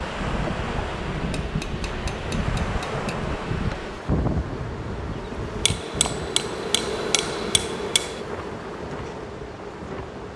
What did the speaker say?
(no speech)